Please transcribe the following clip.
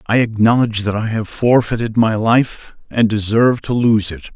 I acknowledge that I have forfeited my life and deserve to lose it.